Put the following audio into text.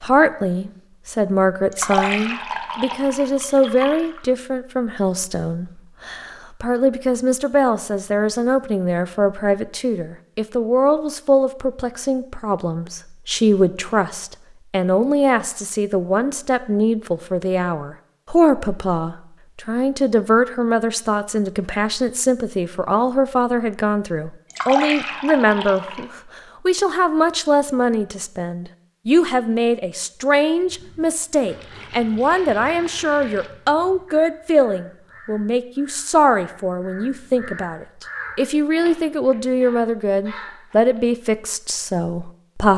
"Partly," said Margaret, sighing, "because it is so very different from Helstone. Partly because Mr. Bell says there is an opening there for a private tutor. If the world was full of perplexing problems, she would trust, and only ask to see the one step needful for the hour. Poor papa!" Trying to divert her mother's thoughts into compassionate sympathy for all her father had gone through. "Only remember, we shall have much less money to spend. You have made a strange mistake, and one that I am sure your own good feeling will make you sorry for when you think about it. If you really think it will do your mother good, let it be fixed so.